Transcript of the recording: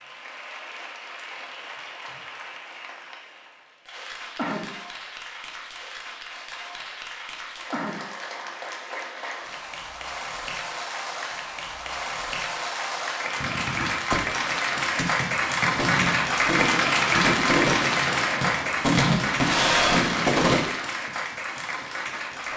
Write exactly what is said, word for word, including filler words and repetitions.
(no speech)